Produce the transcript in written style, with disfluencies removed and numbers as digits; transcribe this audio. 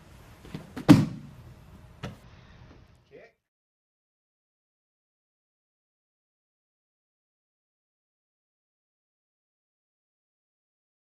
(no speech)